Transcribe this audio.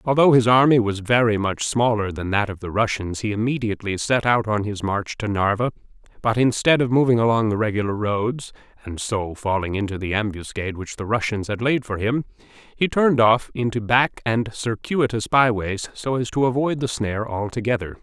Although his army was very much smaller than that of the Russians, he immediately set out on his march to Narva, but instead of moving along the regular roads, and so falling into the ambuscade which the Russians had laid for him, he turned off into back and circuitous byways so as to avoid the snare altogether.